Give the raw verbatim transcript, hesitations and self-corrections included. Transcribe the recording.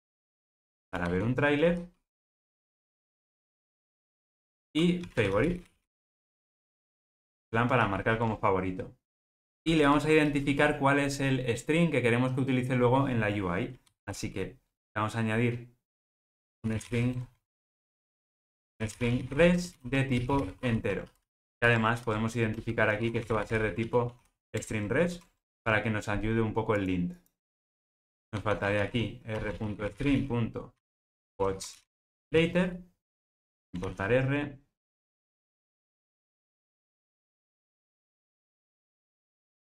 para ver un tráiler. Y favorite. Plan para marcar como favorito. Y le vamos a identificar cuál es el string que queremos que utilice luego en la U I. Así que vamos a añadir un string, un string res de tipo entero. Y además podemos identificar aquí que esto va a ser de tipo string res para que nos ayude un poco el lint. Nos faltaría aquí r.string.watchLater, importar r.